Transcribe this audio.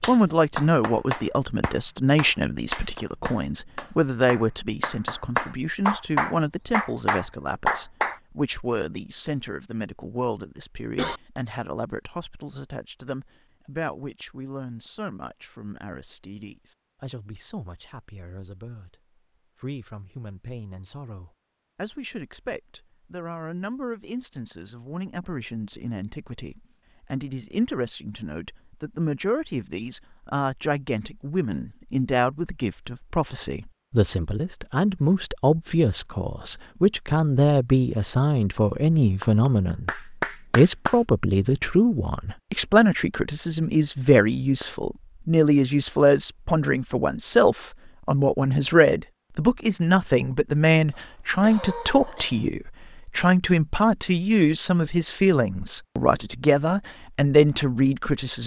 One would like to know what was the ultimate destination of these particular coins, whether they were to be sent as contributions to one of the temples of Aesculapius, which were the centre of the medical world at this period, and had elaborate hospitals attached to them, about which we learn so much from Aristides. I shall be so much happier as a bird, free from human pain and sorrow. As we should expect, there are a number of instances of warning apparitions in antiquity, and it is interesting to note that the majority of these are gigantic women endowed with the gift of prophecy. The simplest and most obvious cause which can there be assigned for any phenomenon is probably the true one. Explanatory criticism is very useful, nearly as useful as pondering for oneself on what one has read. The book is nothing but the man trying to talk to you, trying to impart to you some of his feelings. Write it together, and then to read criticism